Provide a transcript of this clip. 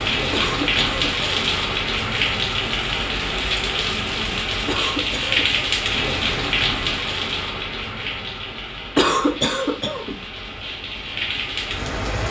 (no speech)